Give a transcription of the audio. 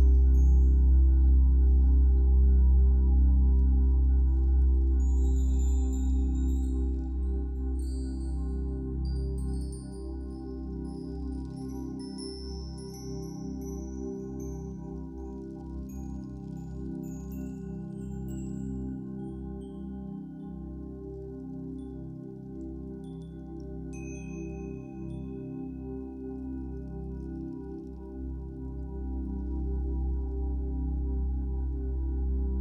(no speech)